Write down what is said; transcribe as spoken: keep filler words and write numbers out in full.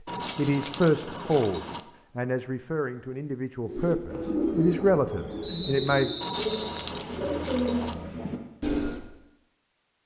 It is first called, and as referring to an individual purpose, it is relative, and it may